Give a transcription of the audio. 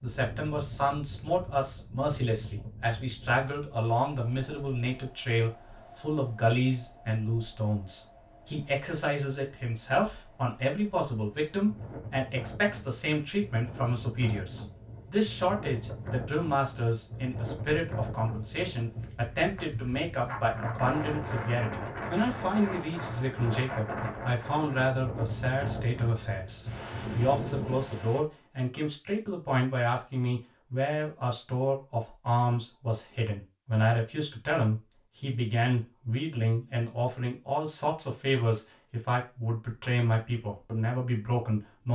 The September sun smote us mercilessly as we straggled along the miserable native trail full of gullies and loose stones. He exercises it himself on every possible victim and expects the same treatment from his superiors. This shortage, the drill masters, in a spirit of compensation, attempted to make up by abundant severity. When I finally reached Zikr Jacob, I found rather a sad state of affairs. The officer closed the door and came straight to the point by asking me where our store of arms was hidden. When I refused to tell him, he began wheedling and offering all sorts of favors if I would betray my people. It would never be broken.